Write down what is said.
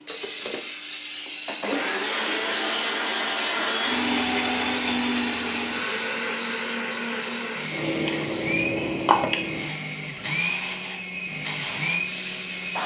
(no speech)